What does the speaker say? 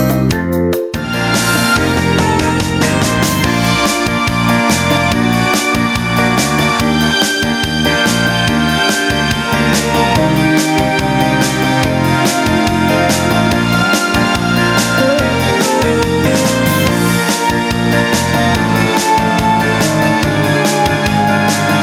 (no speech)